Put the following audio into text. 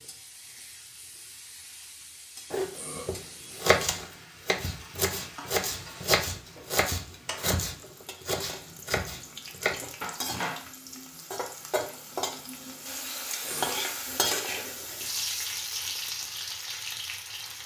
(no speech)